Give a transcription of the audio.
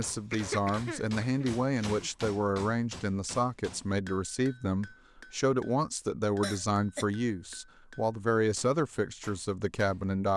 of these arms, and the handy way in which they were arranged in the sockets made to receive them showed at once that they were designed for use, while the various other fixtures of the cabin and